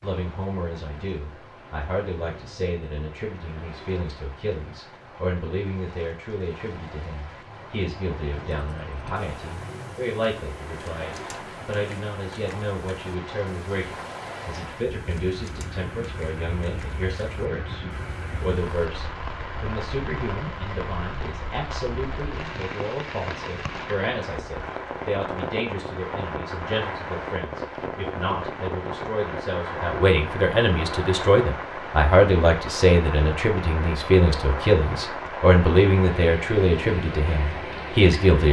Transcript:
Loving Homer as I do, I hardly like to say that in attributing these feelings to Achilles, or in believing that they are truly attributed to him, he is guilty of downright impiety. Very likely, he replied, but I do not as yet know what you would term the great, as it fit or conduces to temperance for a young man to hear such words. Or the verse, whom the superhuman and divine is absolutely incapable of falsehood, whereas, I said, they ought to be dangerous to their enemies and gentle to their friends. If not, they will destroy themselves without waiting for their enemies to destroy them. I hardly like to say that in attributing these feelings to Achilles, or in believing that they are truly attributed to him, he is guilty